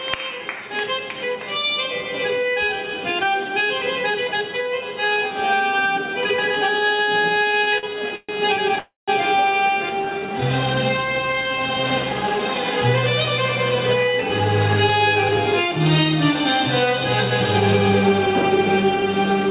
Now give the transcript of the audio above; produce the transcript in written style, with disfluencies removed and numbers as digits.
(no speech)